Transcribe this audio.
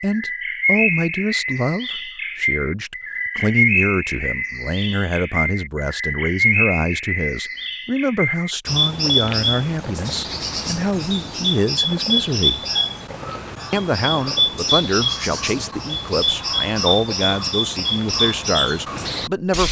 "And, oh, my dearest love," she urged, clinging nearer to him, laying her head upon his breast and raising her eyes to his, "remember how strong we are in our happiness, and how weak he is in his misery. I am the hound, the thunder shall chase the eclipse, and all the gods go seeking with their stars, but never